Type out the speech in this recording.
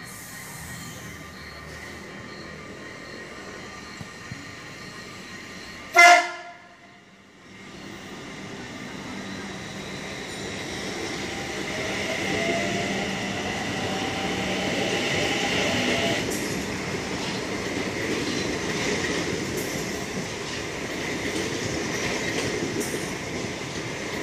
(no speech)